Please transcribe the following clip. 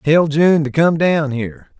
Hell June to come down here.